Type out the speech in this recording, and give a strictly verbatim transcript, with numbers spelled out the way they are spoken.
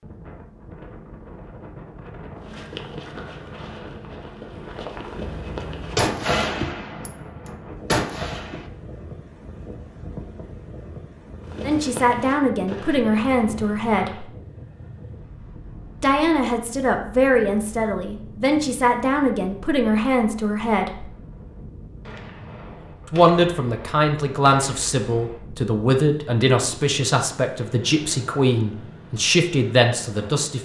Then she sat down again, putting her hands to her head. Diana had stood up very unsteadily. Then she sat down again, putting her hands to her head. It wandered from the kindly glance of Sybil to the withered and inauspicious aspect of the Gypsy Queen, and shifted thence to the dusty